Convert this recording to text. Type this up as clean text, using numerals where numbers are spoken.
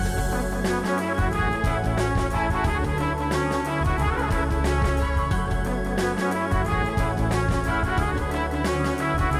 (no speech)